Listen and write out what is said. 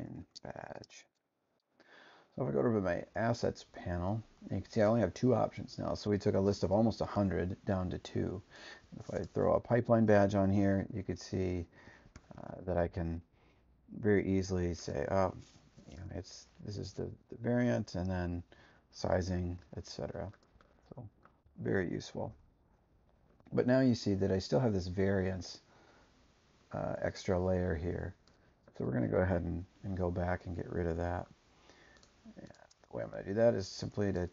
badge. So if I go over to my assets panel, you can see I only have 2 options now. So we took a list of almost 100 down to 2. If I throw a pipeline badge on here, you could see that I can very easily say, oh, you know, this is the variant, and then sizing, etc. So very useful. But now you see that I still have this variance extra layer here. So we're going to go ahead and go back and get rid of that. The way I'm going to do that is simply to